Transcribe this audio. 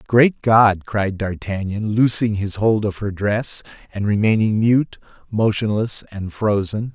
"Great God!" cried D'Artagnan, loosing his hold of her dress, and remaining mute, motionless, and frozen.